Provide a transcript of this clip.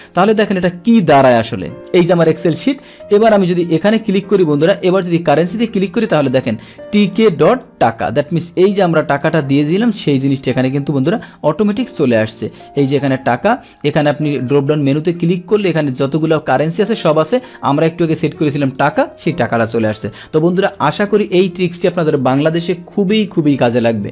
তাহলে দেখেন এটা কি দাঁড়ায় আসলে। এই যে আমার এক্সেল শিট, এবার আমি যদি এখানে ক্লিক করি বন্ধুরা, এবার যদি কারেন্সিতে ক্লিক করি তাহলে দেখেন tk.টাকা, দ্যাট মিনস এই যে আমরা টাকাটা দিয়ে দিলাম সেই জিনিসটা এখানে কিন্তু বন্ধুরা অটোমেটিক চলে আসছে। এই যে এখানে টাকা, এখানে আপনি ড্রপডাউন মেনুতে ক্লিক করলে এখানে যতগুলো কারেন্সি আছে সব আছে, আমরা একটু আগে সেট করেছিলাম টাকা, সেই টাকাটা চলে আসছে। তো বন্ধুরা আশা করি এই ট্রিক্সটি আপনাদের বাংলাদেশে খুবই কাজে লাগবে।